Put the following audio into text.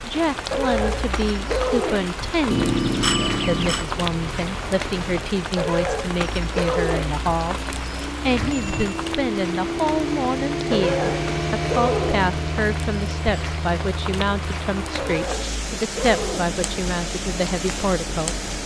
Jack wanted to be superintendent, said Mrs. Wilmington, lifting her teasing voice to make him hear her in the hall. And he's been spending the whole morning here. A thought path curved from the steps by which you mounted from the street to the steps by which you mounted to the heavy portico.